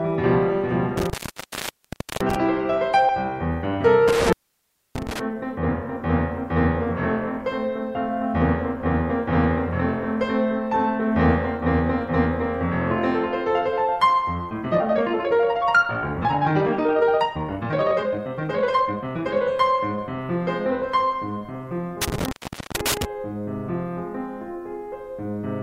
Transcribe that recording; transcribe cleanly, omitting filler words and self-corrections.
(no speech)